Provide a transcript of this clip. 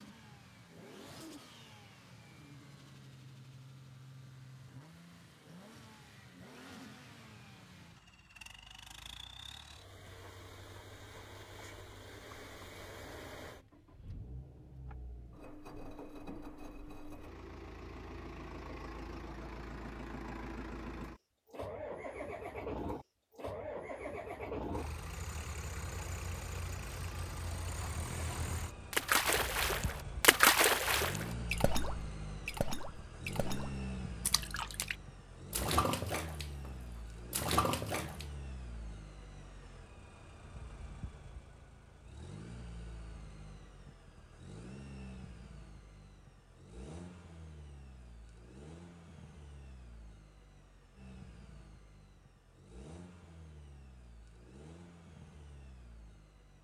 (no speech)